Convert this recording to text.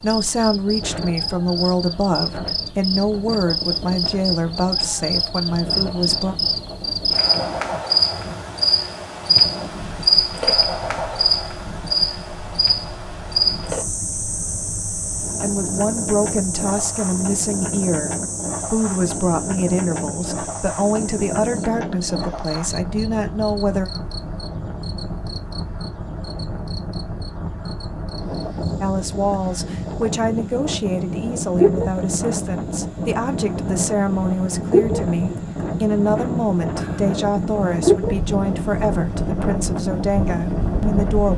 No sound reached me from the world above, and no word would my jailer vouchsafe when my food was brought. And with one broken tusk and a missing ear, food was brought me at intervals, but owing to the utter darkness of the place, I do not know whether palace walls, which I negotiated easily without assistance. The object of the ceremony was clear to me. In another moment, Dejah Thoris would be joined forever to the Prince of Zodanga in the doorway.